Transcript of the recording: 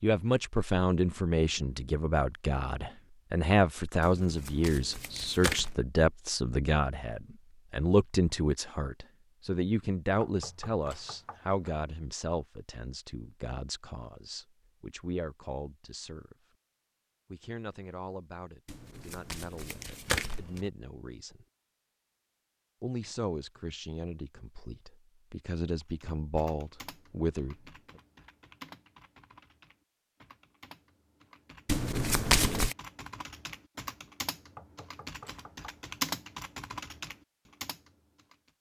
You have much profound information to give about God, and have for thousands of years searched the depths of the Godhead and looked into its heart, so that you can doubtless tell us how God himself attends to God's cause, which we are called to serve. We care nothing at all about it, do not meddle with it, admit no reason. Only so is Christianity complete, because it has become bald, withered,